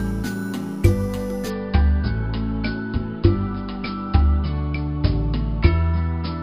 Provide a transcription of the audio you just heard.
(no speech)